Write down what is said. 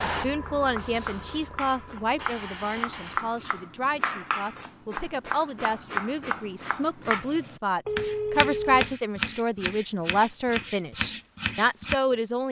A spoonful on a dampened cheesecloth, wiped over the varnish and polished with a dry cheesecloth, will pick up all the dust, remove the grease, smoke or blued spots, cover scratches, and restore the original luster finish. Not so, it is only